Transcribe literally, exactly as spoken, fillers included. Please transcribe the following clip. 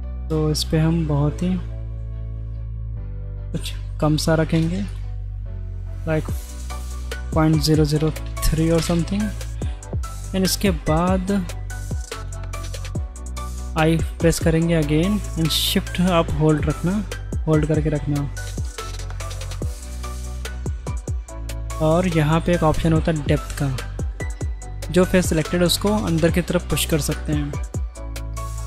तो इस पे हम बहुत ही कुछ कम सा रखेंगे, like point zero zero three और समथिंग। एंड इसके बाद आई प्रेस करेंगे अगेन एंड शिफ्ट आप होल्ड रखना, होल्ड करके रखना। और यहाँ पे एक ऑप्शन होता है डेप्थ का, जो फेस सिलेक्टेड है उसको अंदर की तरफ पुश कर सकते हैं।